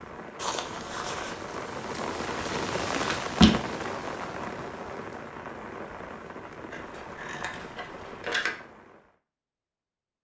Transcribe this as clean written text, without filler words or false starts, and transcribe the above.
(no speech)